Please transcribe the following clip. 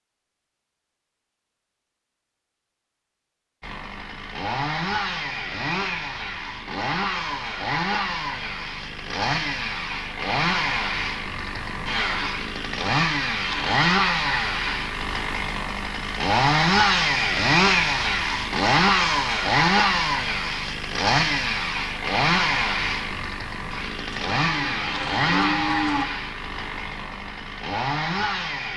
(no speech)